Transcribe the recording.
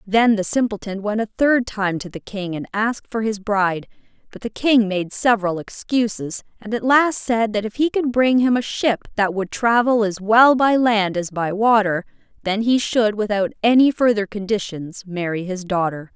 Then the simpleton went a third time to the king and asked for his bride. But the king made several excuses, and at last said that if he could bring him a ship that would travel as well by land as by water, then he should, without any further conditions, marry his daughter.